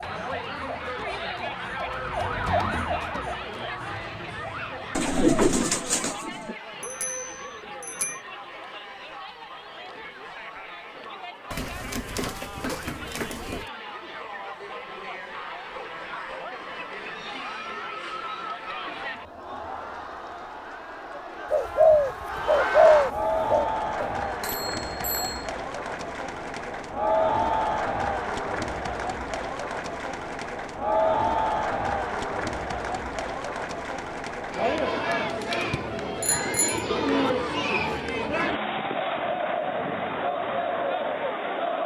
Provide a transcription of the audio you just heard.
(no speech)